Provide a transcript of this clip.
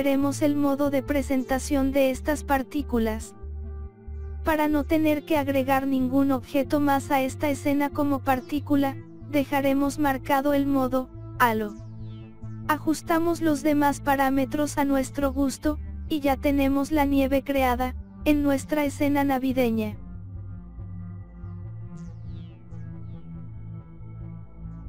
veremos el modo de presentación de estas partículas. Para no tener que agregar ningún objeto más a esta escena como partícula, dejaremos marcado el modo halo. Ajustamos los demás parámetros a nuestro gusto, y ya tenemos la nieve creada, en nuestra escena navideña.